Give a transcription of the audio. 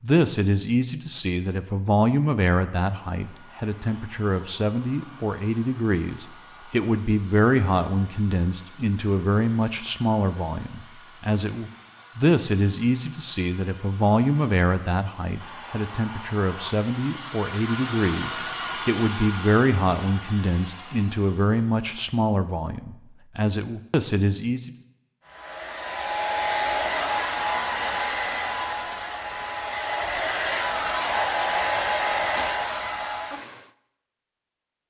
this, it is easy to see that if a volume of air at that height had a temperature of 70 or 80 degrees, it would be very hot when condensed into a very much smaller volume. This, it is easy to see that if a volume of air at that height had a temperature of 70 or 80 degrees, it would be very hot when condensed into a very much smaller volume. This, it is easy.